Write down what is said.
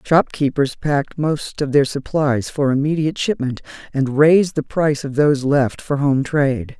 Shopkeepers packed most of their supplies for immediate shipment and raised the price of those left for home trade.